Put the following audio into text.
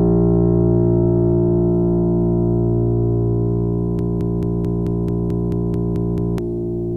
(no speech)